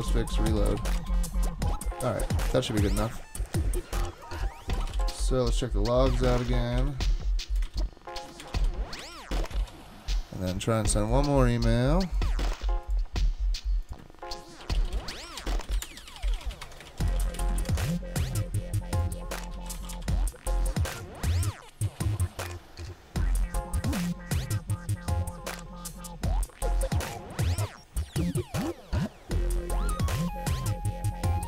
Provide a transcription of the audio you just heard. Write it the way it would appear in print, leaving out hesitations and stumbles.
Fix, reload. Alright, that should be good enough. So let's check the logs out again. And then try and send one more email.